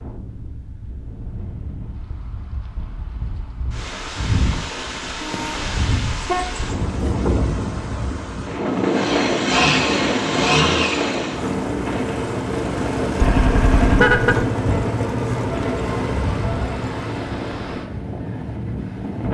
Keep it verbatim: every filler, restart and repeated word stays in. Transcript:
(no speech)